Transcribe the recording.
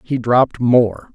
he dropped more.